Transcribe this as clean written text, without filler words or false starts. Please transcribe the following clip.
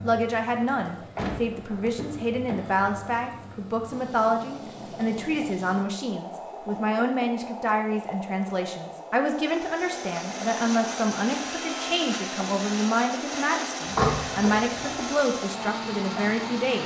Luggage I had none, save the provisions hidden in the ballast bag, the books of mythology, and the treatises on the machines, with my own manuscript diaries and translations. I was given to understand that unless some unexpected change should come over the mind of His Majesty, I might expect the blow to be struck within a very few days.